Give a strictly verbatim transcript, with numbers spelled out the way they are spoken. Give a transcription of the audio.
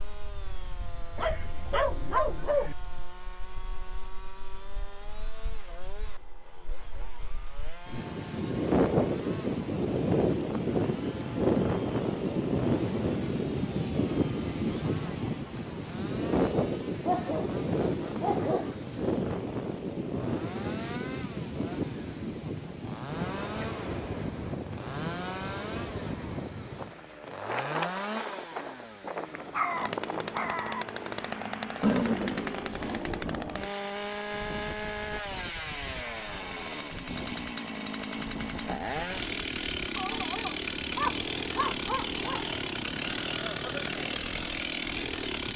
(no speech)